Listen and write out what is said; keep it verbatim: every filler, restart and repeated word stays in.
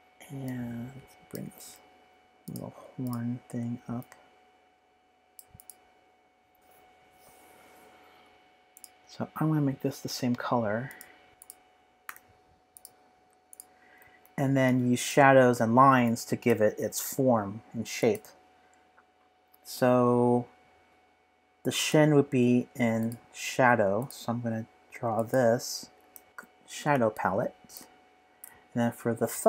And let's bring this little horn thing up. So I'm going to make this the same color. And then use shadows and lines to give it its form and shape. So the shin would be in shadow, so I'm going to draw this shadow palette. And then for the